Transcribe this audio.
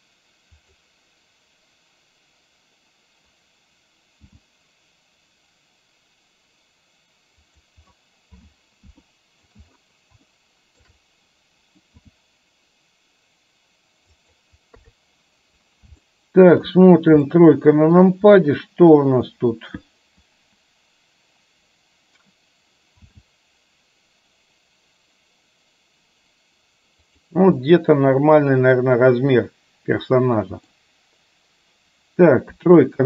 Так, смотрим, тройка на нампаде. Что у нас тут? Вот где-то нормальный, наверное, размер персонажа. Так, тройка.